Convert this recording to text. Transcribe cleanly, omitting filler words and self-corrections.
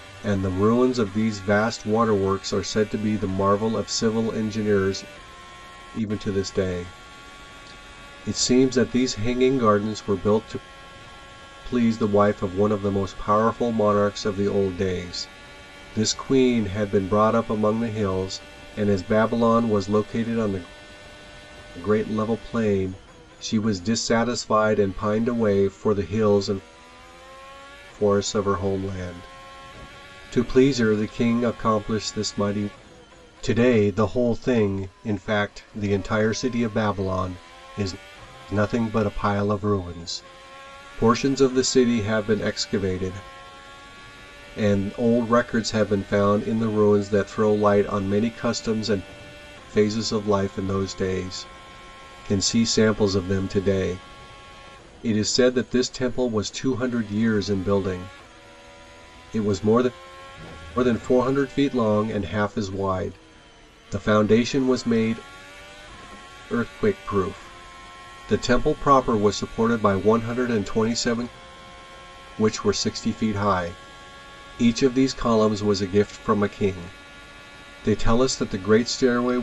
and the ruins of these vast waterworks are said to be the marvel of civil engineers even to this day. It seems that these hanging gardens were built to please the wife of one of the most powerful monarchs of the old days. This queen had been brought up among the hills, and as Babylon was located on the great level plain, she was dissatisfied and pined away for the hills and forests of her homeland. To please her, the king accomplished this mighty. Today, the whole thing, in fact, the entire city of Babylon, is nothing but a pile of ruins. Portions of the city have been excavated, and old records have been found in the ruins that throw light on many customs and phases of life in those days. Can see samples of them today. It is said that this temple was 200 years in building. It was more than 400 feet long and half as wide. The foundation was made earthquake-proof. The temple proper was supported by 127, which were 60 feet high. Each of these columns was a gift from a king. They tell us that the great stairway